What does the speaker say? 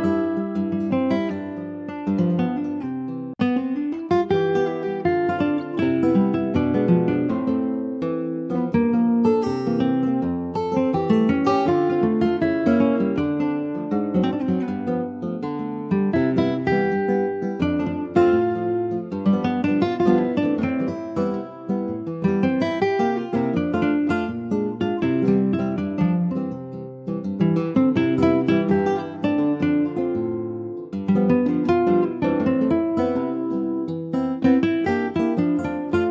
(no speech)